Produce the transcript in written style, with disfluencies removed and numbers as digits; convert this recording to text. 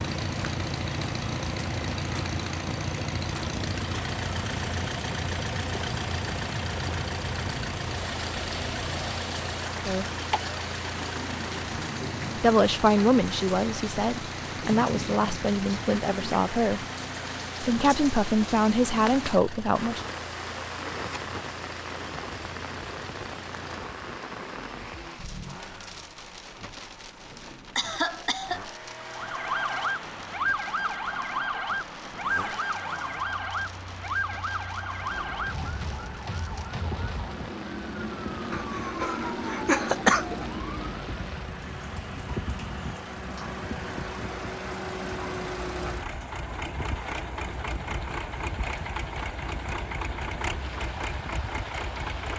Devilish fine woman she was, he said, and that was the last Benjamin Flint ever saw of her. Then Captain Puffin found his hat and coat without much